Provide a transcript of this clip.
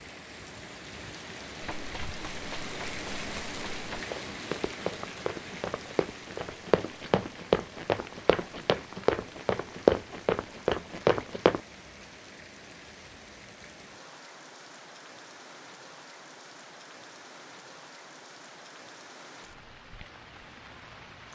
(no speech)